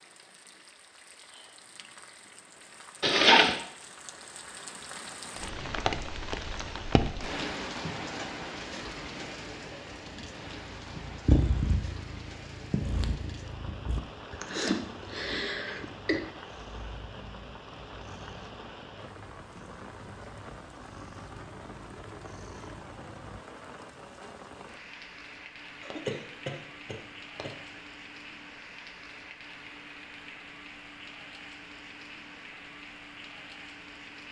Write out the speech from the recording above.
(no speech)